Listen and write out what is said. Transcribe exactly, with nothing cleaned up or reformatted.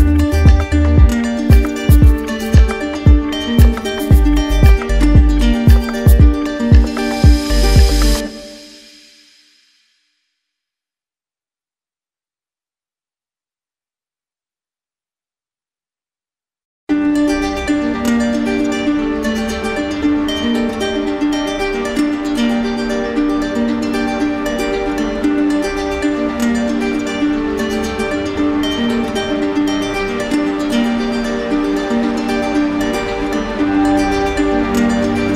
(no speech)